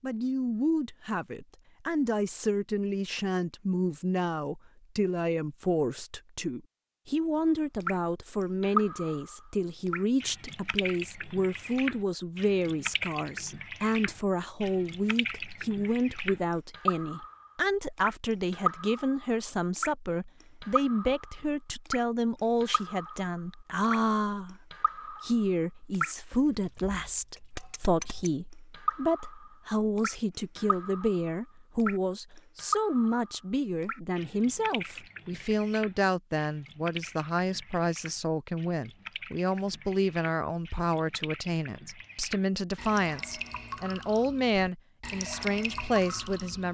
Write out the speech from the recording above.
but you would have it, and I certainly shan't move now till I am forced to." He wandered about for many days till he reached a place where food was very scarce, and for a whole week he went without any. And after they had given her some supper, they begged her to tell them all she had done. "Ah, here is food at last," thought he. But how was he to kill the bear, who was so much bigger than himself? We feel no doubt, then, what is the highest prize the soul can win. We almost believe in our own power to attain it. Forced him into defiance, and an old man in a strange place with his memory